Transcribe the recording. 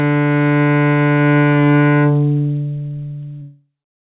(no speech)